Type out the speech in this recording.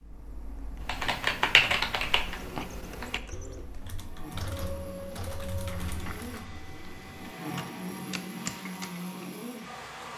(no speech)